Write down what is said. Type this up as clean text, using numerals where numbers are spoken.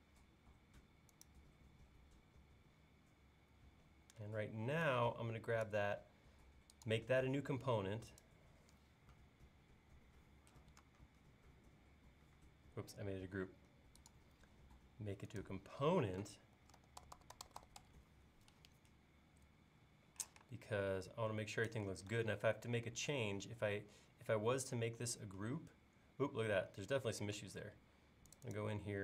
And right now, I'm going to grab that, make that a new component. Oops, I made it a group. Make it to a component because I want to make sure everything looks good. And if I have to make a change, if I was to make this a group, oop, look at that. There's definitely some issues there. I'm going to go in here.